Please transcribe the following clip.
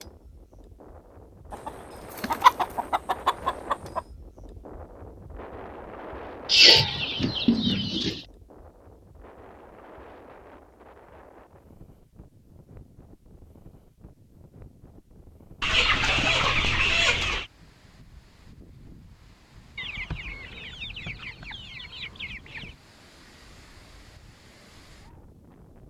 (no speech)